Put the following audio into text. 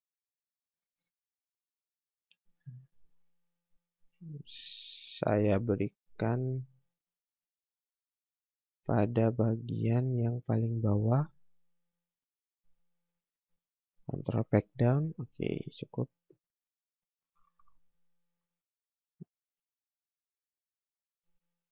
Saya berikan pada bagian yang paling bawah. Ctrl back down. Oke, cukup.